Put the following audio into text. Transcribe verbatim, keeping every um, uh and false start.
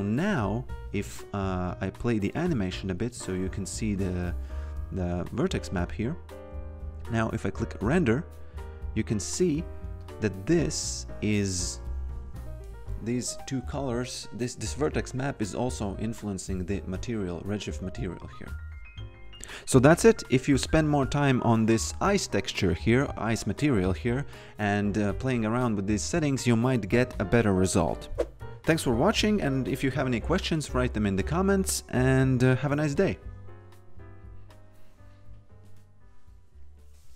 Now, if uh, I play the animation a bit, so you can see the, the vertex map here. Now, if I click render, you can see that this is these two colors, this, this vertex map is also influencing the material, Redshift material here. So that's it. If you spend more time on this ice texture here, ice material here, and uh, playing around with these settings, you might get a better result. Thanks for watching, and if you have any questions, write them in the comments, and uh, have a nice day.